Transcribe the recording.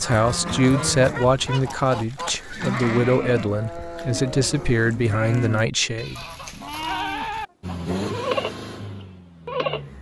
house, Jude sat watching the cottage of the widow Edlin as it disappeared behind the nightshade.